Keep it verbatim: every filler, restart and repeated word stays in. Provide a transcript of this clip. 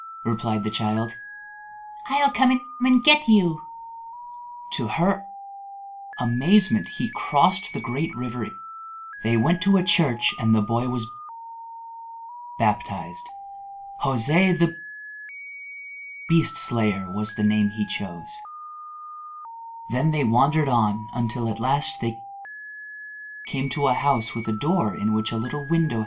replied the child. "I'll come and get you." To her amazement he crossed the great river. They went to a church, and the boy was baptized. José the Beast Slayer was the name he chose. Then they wandered on until at last they came to a house with a door in which a little window